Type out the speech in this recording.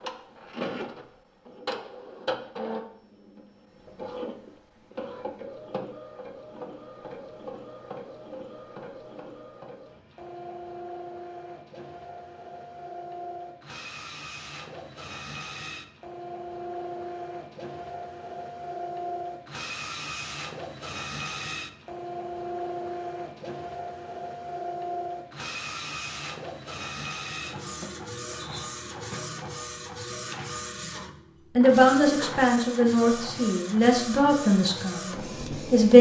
In the boundless expanse of the North Sea, less dark than the sky, is